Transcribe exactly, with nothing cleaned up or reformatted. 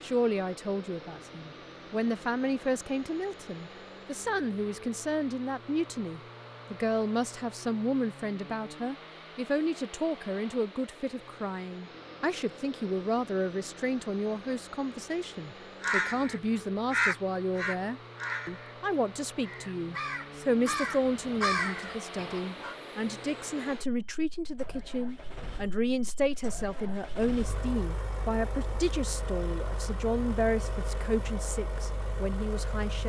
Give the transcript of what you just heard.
Surely I told you about him, when the family first came to Milton. The son who was concerned in that mutiny. The girl must have some woman friend about her, if only to talk her into a good fit of crying. I should think you were rather a restraint on your host's conversation. They can't abuse the masters while you're there. I want to speak to you. So Mister Thornton went into the study, and Dixon had to retreat into the kitchen and reinstate herself in her own esteem by a prodigious story of Sir John Beresford's coach and six when he was High Sheriff.